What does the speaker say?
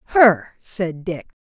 "Her!" said Dick.